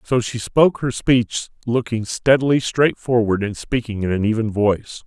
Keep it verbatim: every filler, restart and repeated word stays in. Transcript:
So she spoke her speech, looking steadily straight forward and speaking in an even voice.